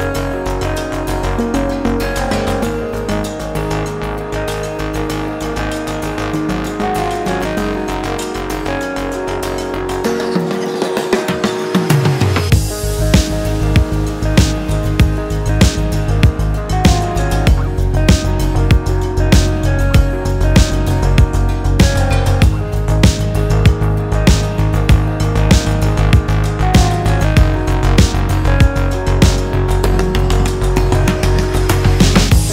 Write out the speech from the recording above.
(no speech)